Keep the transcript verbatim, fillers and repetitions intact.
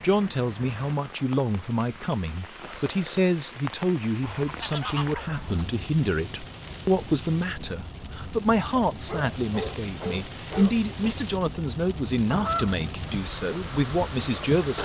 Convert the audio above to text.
John tells me how much you long for my coming, but he says he told you he hoped something would happen to hinder it. What was the matter? But my heart sadly misgave me. Indeed, Mister Jonathan's note was enough to make it do so, with what Missus Jervis